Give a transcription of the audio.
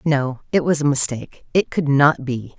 No, it was a mistake. It could not be.